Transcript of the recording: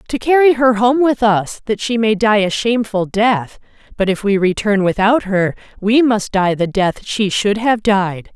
to carry her home with us, that she may die a shameful death. But if we return without her, we must die the death she should have died.